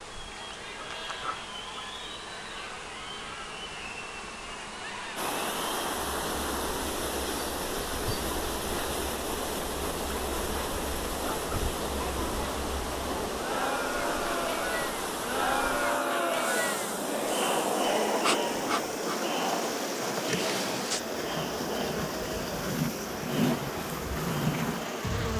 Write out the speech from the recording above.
(no speech)